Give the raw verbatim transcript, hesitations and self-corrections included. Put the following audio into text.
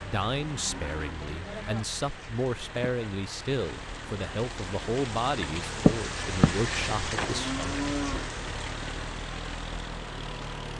Dine sparingly, and sup more sparingly still, for the health of the whole body is forged in the workshop of the stomach.